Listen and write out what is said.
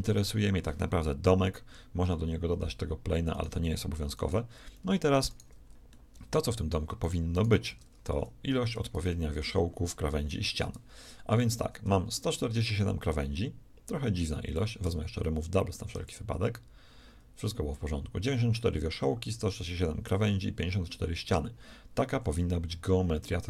interesuje mnie tak naprawdę domek, można do niego dodać tego plane'a, ale to nie jest obowiązkowe. No i teraz to, co w tym domku powinno być, to ilość odpowiednia wierzchołków, krawędzi i ścian. A więc tak, mam 147 krawędzi, trochę dziwna ilość, wezmę jeszcze remove doubles na wszelki wypadek. Wszystko było w porządku. 94 wierzchołki, 147 krawędzi i 54 ściany. Taka powinna być geometria